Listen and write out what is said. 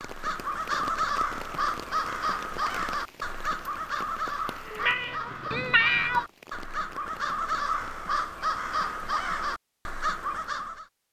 (no speech)